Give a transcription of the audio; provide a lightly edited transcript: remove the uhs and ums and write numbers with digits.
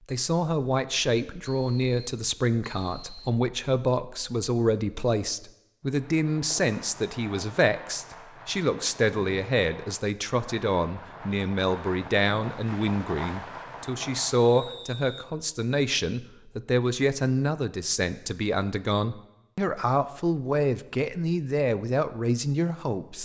They saw her white shape draw near to the spring cart, on which her box was already placed. With a dim sense that he was vexed, she looked steadily ahead as they trotted on near Melbury Down and Wingreen, till she saw, to her consternation, that there was yet another descent to be undergone. "Your artful way of getting thee there without raising your hopes!"